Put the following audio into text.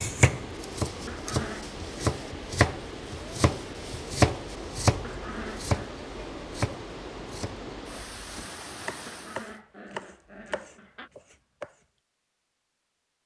(no speech)